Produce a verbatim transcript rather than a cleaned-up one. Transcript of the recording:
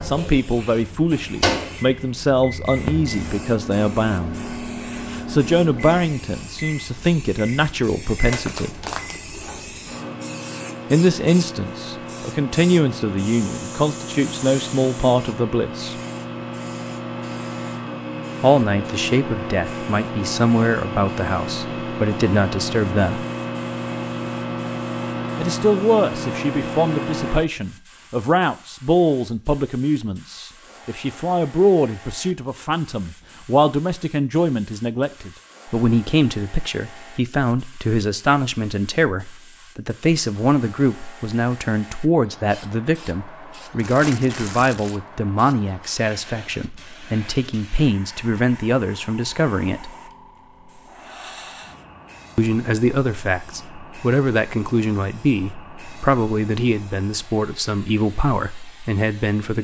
Some people very foolishly make themselves uneasy because they are bound. Sir Jonah Barrington seems to think it a natural propensity. In this instance, a continuance of the union constitutes no small part of the bliss. All night the shape of death might be somewhere about the house, but it did not disturb them. It is still worse if she be fond of dissipation, of routs, balls, and public amusements, if she fly abroad in pursuit of a phantom, while domestic enjoyment is neglected. But when he came to the picture, he found, to his astonishment and terror, that the face of one of the group was now turned towards that of the victim, regarding his revival with demoniac satisfaction, and taking pains to prevent the others from discovering it. As the other facts, whatever that conclusion might be, probably that he had been the sport of some evil power, and had been for the